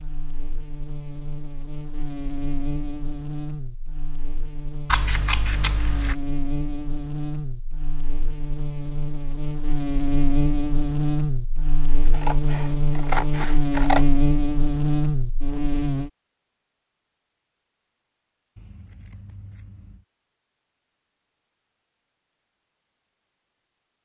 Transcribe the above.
(no speech)